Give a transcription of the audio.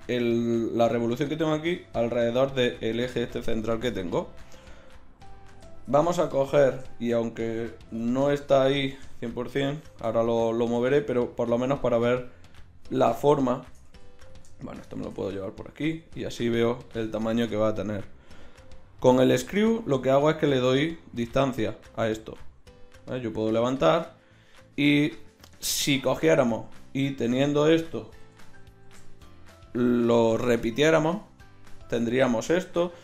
la revolución que tengo aquí alrededor del eje este central que tengo. Vamos a coger, y aunque no está ahí 100%, ahora lo moveré, pero por lo menos para ver la forma. Bueno, esto me lo puedo llevar por aquí y así veo el tamaño que va a tener. Con el screw lo que hago es que le doy distancia a esto. Yo puedo levantar y si cogiéramos y teniendo esto lo repitiéramos, tendríamos esto